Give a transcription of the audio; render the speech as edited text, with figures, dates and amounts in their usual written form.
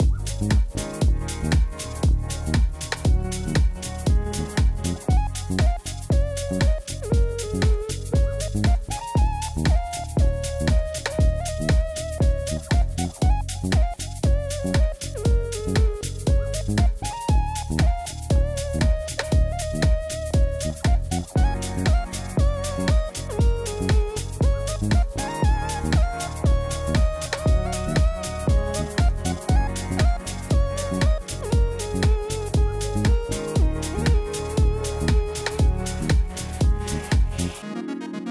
(no speech)